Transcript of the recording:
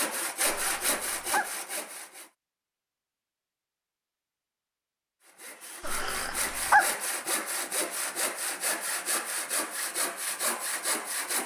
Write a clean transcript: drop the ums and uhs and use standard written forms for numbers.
(no speech)